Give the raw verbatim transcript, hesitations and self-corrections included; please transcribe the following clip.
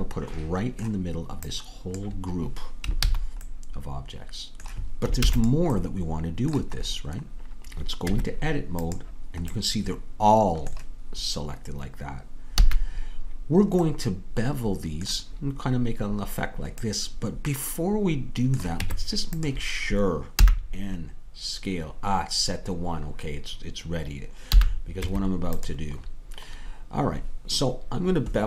I'll put it right in the middle of this whole group of objects. But there's more that we want to do with this, right? Let's go into edit mode, and you can see they're all selected like that. We're going to bevel these and kind of make an effect like this. But before we do that, let's just make sure and scale. Ah, it's set to one. Okay, it's it's ready because what I'm about to do. All right, so I'm going to bevel